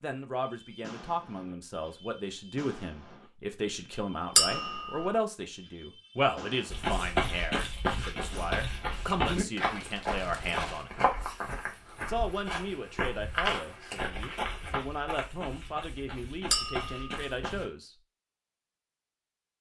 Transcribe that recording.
Then the robbers began to talk among themselves what they should do with him, if they should kill him outright, or what else they should do. "Well, it is a fine hare," said the squire. "Come, let's see if we can't lay our hands on it." "It's all one to me what trade I follow," said the youth, "for when I left home, father gave me leave to take any trade I chose."